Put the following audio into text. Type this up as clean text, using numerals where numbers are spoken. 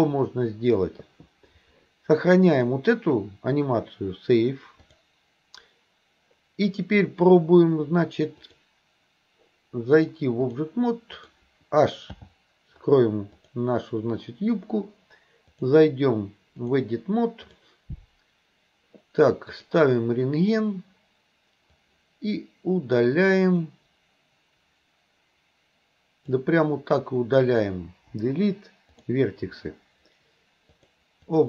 Что можно сделать? Сохраняем вот эту анимацию Save. И теперь пробуем, значит, зайти в Object Mode. Аж скроем нашу, значит, юбку. Зайдем в Edit Mode. Так, ставим рентген. И удаляем. Да прямо так и удаляем. Delete вертексы.